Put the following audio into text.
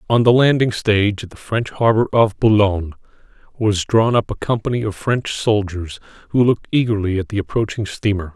On the landing stage at the French harbor of Boulogne was drawn up a company of French soldiers who looked eagerly at the approaching steamer.